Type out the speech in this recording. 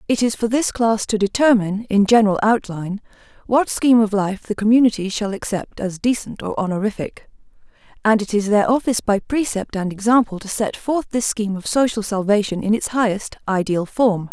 It is for this class to determine, in general outline, what scheme of life the community shall accept as decent or honorific. And it is their office by precept and example to set forth this scheme of social salvation in its highest, ideal form.